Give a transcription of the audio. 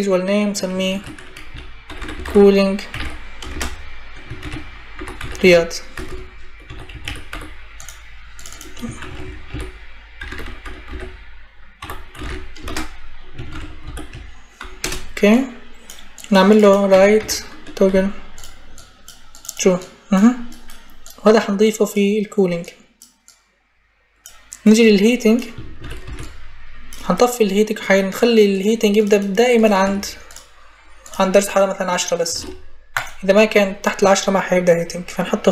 visual name نسميه cooling رياض. اوكي نعمل له رايت توجل شو وهذا حنضيفه في الكولينج. نجي للهيتنج، حنطفي الهيتنج، حنخلي الهيتنج يبدأ دائما عند درجة حرارة مثلا 10 بس، إذا ما كان تحت 10 ما حيبدأ هيتنج، فنحطه